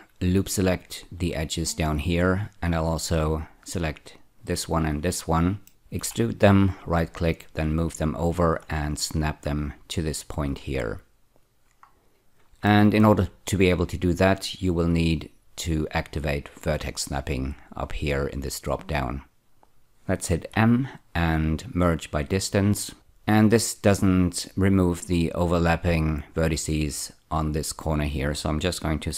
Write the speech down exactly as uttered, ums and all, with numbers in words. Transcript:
loop select the edges down here, and I'll also select this one and this one, extrude them, right click, then move them over and snap them to this point here. And in order to be able to do that, you will need to activate vertex snapping up here in this drop down. Let's hit M and merge by distance. And this doesn't remove the overlapping vertices on this corner here, so I'm just going to